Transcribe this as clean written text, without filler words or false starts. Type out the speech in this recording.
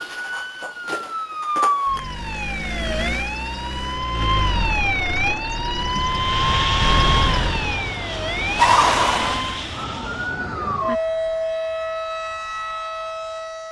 (no speech)